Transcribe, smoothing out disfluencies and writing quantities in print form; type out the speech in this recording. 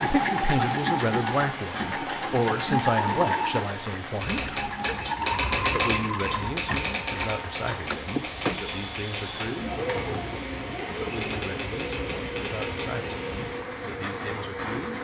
The picture painted was a rather black one, or since I am black, shall I say white? But will you let me assume, without reciting them, that these things are true? But will you let me assume, without reciting them, that these things are true?